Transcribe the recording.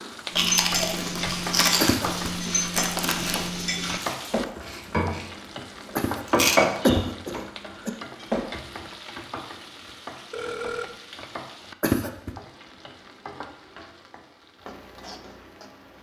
(no speech)